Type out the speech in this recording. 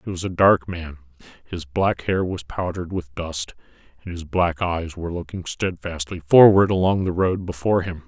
He was a dark man. His black hair was powdered with dust, and his black eyes were looking steadfastly forward along the road before him.